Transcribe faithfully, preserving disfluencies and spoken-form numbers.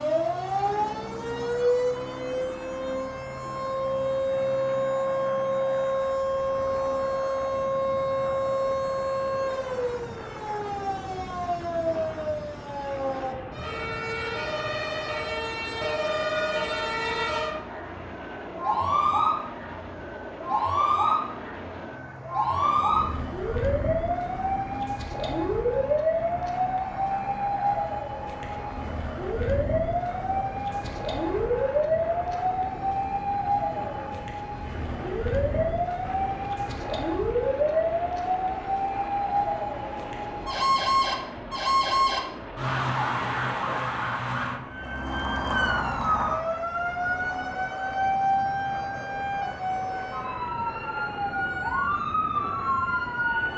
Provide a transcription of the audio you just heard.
(no speech)